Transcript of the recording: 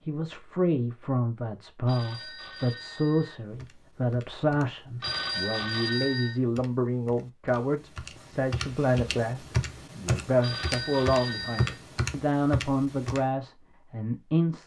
He was free from that spell, that sorcery, that obsession. Well, you lazy lumbering old coward, said Chapelain at last. You better shuffle along behind us. Down upon the grass, and instantly